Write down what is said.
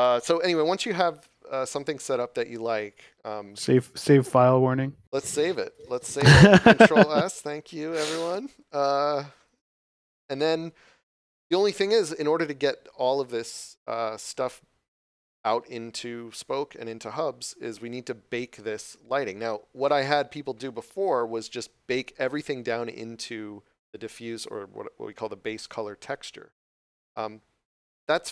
So anyway, once you have something set up that you like, save file warning. Let's save it. Control S. Thank you, everyone. And then the only thing is, in order to get all of this stuff out into Spoke and into hubs, is we need to bake this lighting. Now, what I had people do before was just bake everything down into the diffuse, or what we call the base color texture. That's